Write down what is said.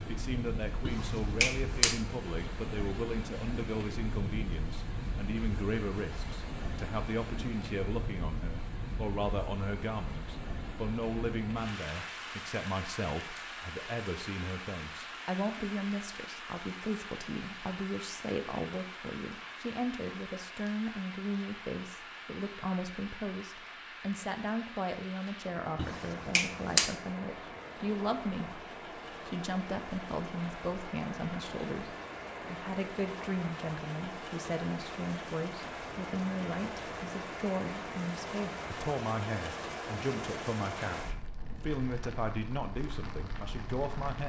It seemed that their queen so rarely appeared in public that they were willing to undergo this inconvenience, and even graver risks, to have the opportunity of looking on her, or rather on her garments, for no living man there, except myself, had ever seen her face. I won't be your mistress. I'll be faithful to you. I'll be your slave. I'll work for you. She entered with a stern and gloomy face that looked almost composed, and sat down quietly on the chair offered her by Nikolai Parfenovitch. "Do you love me?" She jumped up and held him with both hands on his shoulders. "I've had a good dream, gentlemen," she said in a strange voice. Within the light was a joy in his face. I tore my hair and jumped up from my couch, feeling that if I did not do something I should go off my head.